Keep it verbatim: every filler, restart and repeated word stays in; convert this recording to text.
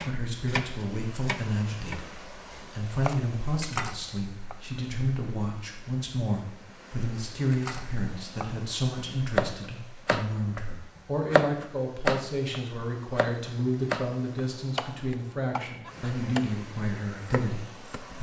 but her spirits were wakeful and agitated, and finding it impossible to sleep, she determined to watch once more for the mysterious appearance that had so much interested and alarmed her. Or electrical pulsations were required to move the cloud the distance between the fraction. Any duty required her activity.